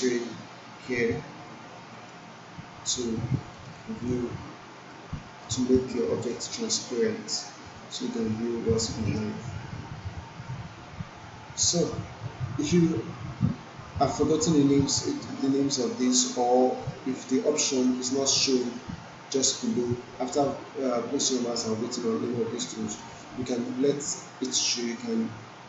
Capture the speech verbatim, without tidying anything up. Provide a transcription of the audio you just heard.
screen here to view to make your object transparent so you can view what's behind. So if you have forgotten the names the names of this, or if the option is not shown just below, after uh, placing your mouse and waiting on any of these tools, you can let it show. You can